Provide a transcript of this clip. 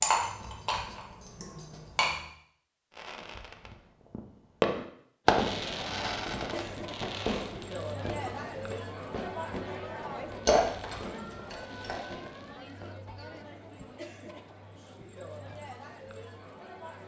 (no speech)